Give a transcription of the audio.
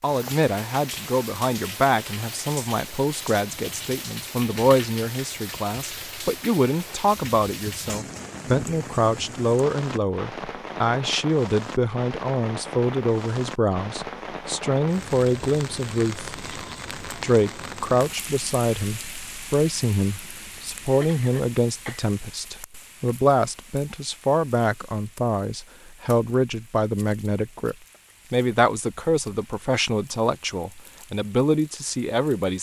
I'll admit I had to go behind your back and have some of my post-grads get statements from the boys in your history class, but you wouldn't talk about it yourself. Ventnor crouched lower and lower, eyes shielded behind arms folded over his brows, straining for a glimpse of Ruth. Drake crouched beside him, bracing him, supporting him against the tempest. The blast bent his far back on thighs, held rigid by the magnetic grip. Maybe that was the curse of the professional intellectual, an ability to see everybody's